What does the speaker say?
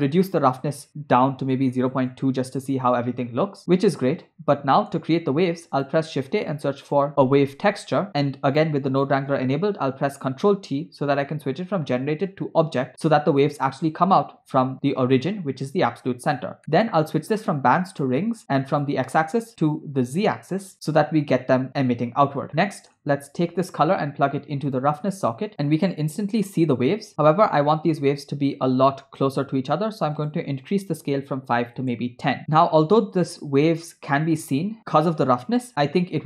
reduce the roughness down to maybe 0.2 just to see how everything looks, which is great. But now to create the waves, I'll press Shift A and search for a wave texture. And again, with the Node Wrangler enabled, I'll press Ctrl T so that I can switch it from generated to object so that the waves actually come out from the origin, which is the absolute center. Then I'll switch this from bands to rings and from the x-axis to the z-axis so that we get them emitting outward. Next, let's take this color and plug it into the roughness socket, and we can instantly see the waves. However, I want these waves to be a lot closer to each other, so I'm going to increase the scale from 5 to maybe 10. Now, although this waves can be seen because of the roughness, I think it